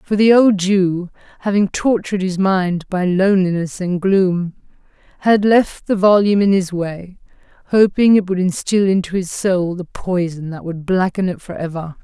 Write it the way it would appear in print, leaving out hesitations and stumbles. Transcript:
For the old Jew, having tortured his mind by loneliness and gloom, had left the volume in his way, hoping it would instill into his soul the poison that would blacken it forever.